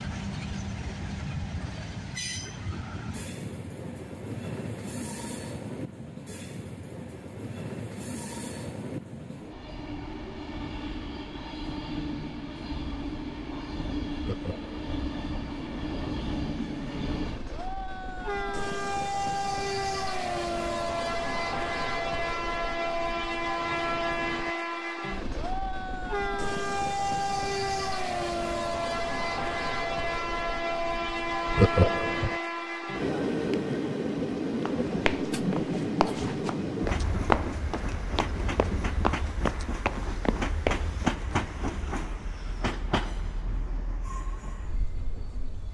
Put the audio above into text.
(no speech)